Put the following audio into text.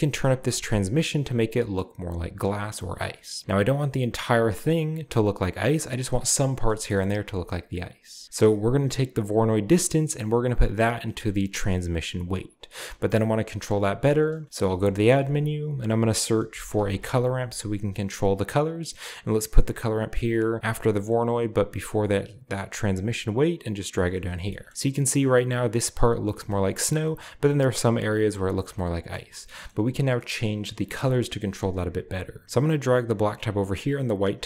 can turn up this transmission to make it look more like glass or ice. Now I don't want the entire thing to look like ice, I just want some parts here and there to look like the ice. So we're going to take the Voronoi distance and we're going to put that into the transmission weight. But then I want to control that better, so I'll go to the add menu and I'm going to search for a color ramp so we can control the colors. And let's put the color ramp here after the Voronoi but before that transmission weight, and just drag it down here. So you can see right now this part looks more like snow, but then there are some areas where it looks more like ice. But we can now change the colors to control that a bit better. So I'm going to drag the black tab over here and the white